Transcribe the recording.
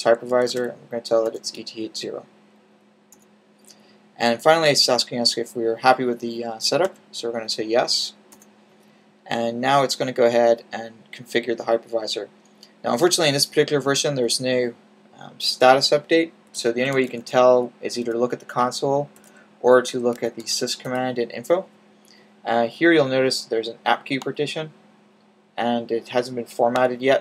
hypervisor. I'm going to tell it it's ETH0. And finally, it's asking us if we're happy with the setup, so we're going to say yes. And now it's going to go ahead and configure the hypervisor. Now, unfortunately, in this particular version, there's no status update, so the only way you can tell is either to look at the console or to look at the sys command in info. Here you'll notice there's an AppQ partition, and it hasn't been formatted yet.